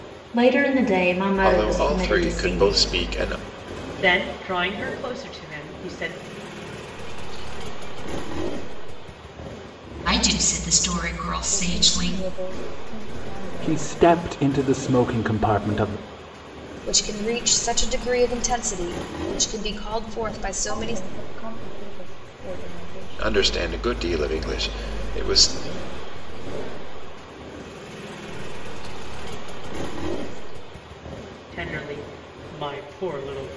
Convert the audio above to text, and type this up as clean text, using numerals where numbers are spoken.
Later in the day, my mother was all three could both speak and... Then, drawing her closer to him, he said, "I do," said the story girl sagely. He stepped into the smoking compartment of which can reach such a degree of intensity, which can be called forth by so many... Understand a good deal of English. It was... Tenderly, "My poor little